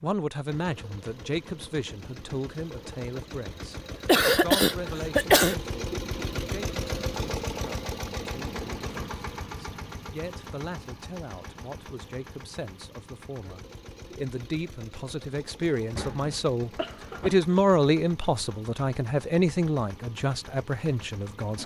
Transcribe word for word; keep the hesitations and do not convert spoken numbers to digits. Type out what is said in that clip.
One would have imagined that Jacob's vision had told him a tale of grace. God's revelation. Yet the latter tell out what was Jacob's sense of the former. In the deep and positive experience of my soul, it is morally impossible that I can have anything like a just apprehension of God's